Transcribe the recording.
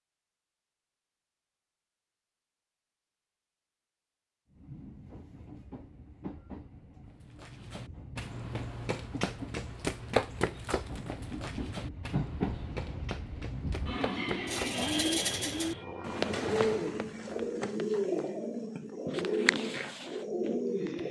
(no speech)